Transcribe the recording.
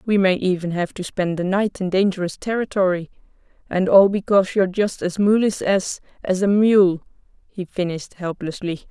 We may even have to spend the night in dangerous territory. And all because you're just as mulish as a mule," he finished helplessly.